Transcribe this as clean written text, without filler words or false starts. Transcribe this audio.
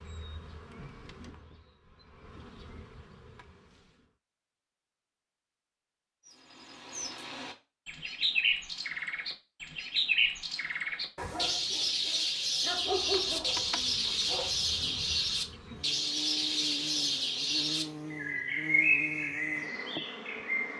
(no speech)